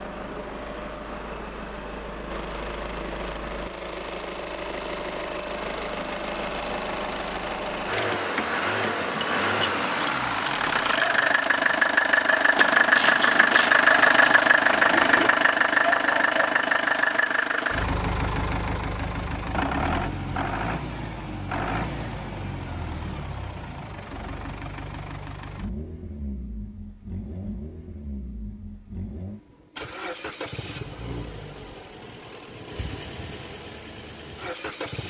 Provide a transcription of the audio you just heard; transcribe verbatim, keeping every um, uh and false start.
(no speech)